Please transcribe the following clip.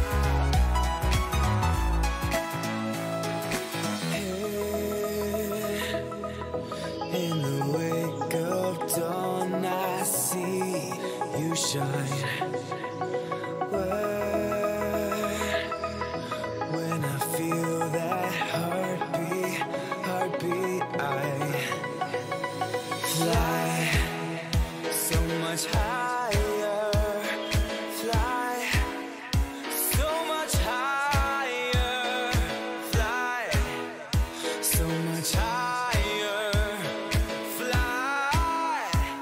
In the wake of dawn, I see you shine. When I feel that heartbeat, I fly so much higher. Fly so much higher. Fly so much higher.